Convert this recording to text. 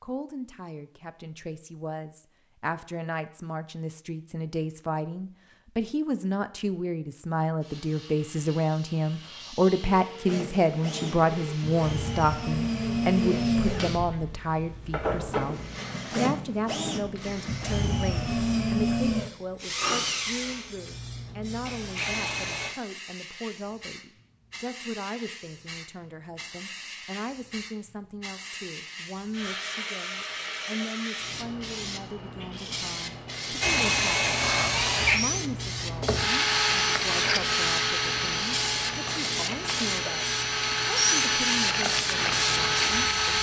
Cold and tired Captain Tracy was, after a night's march in the streets and a day's fighting, but he was not too weary to smile at the dear faces around him, or to pat Kitty's head when she brought his warm stockings and would put them on the tired feet herself. But after that the snow began to turn to rain, and the crazy quilt was soaked through and through, and not only that, but his coat and the poor doll baby. "Just what I was thinking," returned her husband. "And I was thinking of something else too." One look she gave, and then this funny little mother began to cry. "But they were happy. My Mrs. Ralston," Mrs. White helped her out with her things, "but you always know that. I see the Kitty in the Hood so much, Ralston."